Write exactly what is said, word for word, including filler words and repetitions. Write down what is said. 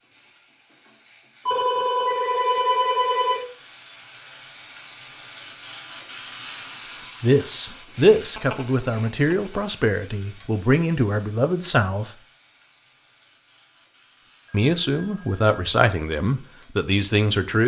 This, this, coupled with our material prosperity, will bring into our beloved South. Me assume, without reciting them, that these things are true?